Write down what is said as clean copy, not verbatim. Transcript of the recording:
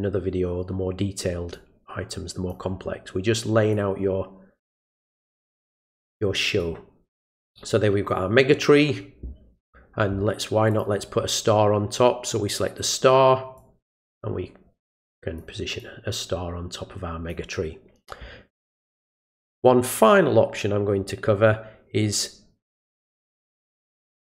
another video, the more detailed items, the more complex. We're just laying out your show. So there we've got our mega tree, and let's put a star on top. So we select the star and we can position a star on top of our mega tree. One final option I'm going to cover is